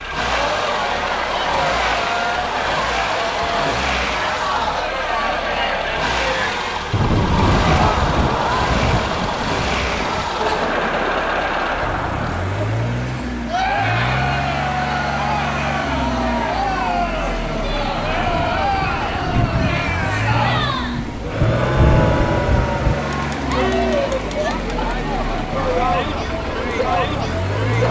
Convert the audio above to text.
(no speech)